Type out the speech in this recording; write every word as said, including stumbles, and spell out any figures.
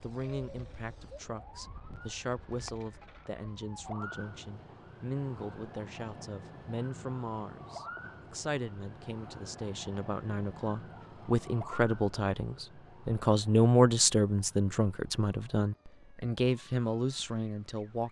The ringing impact of trucks, the sharp whistle of the engines from the junction, mingled with their shouts of, "Men from Mars." Excited men came to the station about nine o'clock, with incredible tidings, and caused no more disturbance than drunkards might have done, and gave him a loose rein until walk